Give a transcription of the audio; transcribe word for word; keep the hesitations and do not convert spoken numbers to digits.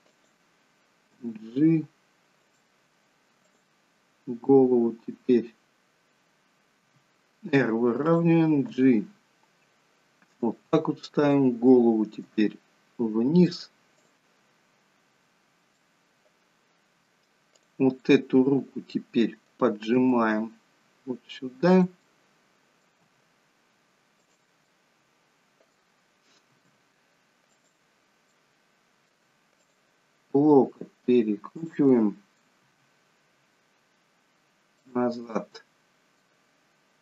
G. Голову теперь R выравниваем. G. Вот так вот ставим голову теперь вниз. Вот эту руку теперь поджимаем вот сюда. Локоть перекручиваем назад.